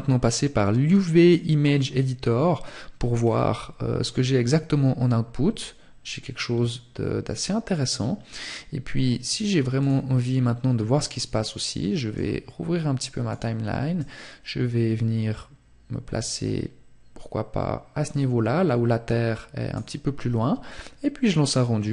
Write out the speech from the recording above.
maintenant passer par l'UV Image Editor pour voir ce que j'ai exactement en output. J'ai quelque chose d'assez intéressant. Et puis, si j'ai vraiment envie maintenant de voir ce qui se passe aussi, je vais rouvrir un petit peu ma timeline. Je vais venir me placer, pourquoi pas, à ce niveau-là, là où la Terre est un petit peu plus loin. Et puis, je lance un rendu.